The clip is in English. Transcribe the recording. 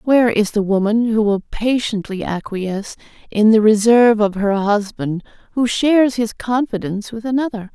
Where is the woman who will patiently acquiesce in the reserve of her husband, who shares his confidence with another?